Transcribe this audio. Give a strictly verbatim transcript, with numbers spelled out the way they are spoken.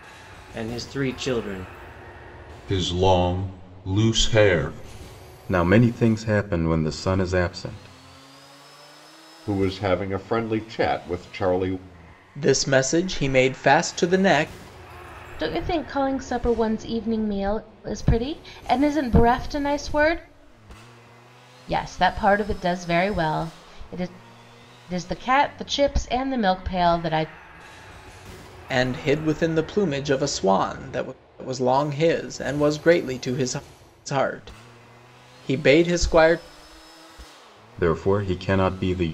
and his three children. His long, loose hair. Now many things happen when the sun is absent. Who was having a friendly chat with Charlie. This message he made fast to the neck. Don't you think calling supper one's evening meal is pretty? And isn't bereft a nice word? Yes, that part of it does very well. It is, it is the cat, the chips, and the milk pail that I... And hid within the plumage of a swan that was long his, and was greatly to his heart. He bade his squire... Therefore he cannot be the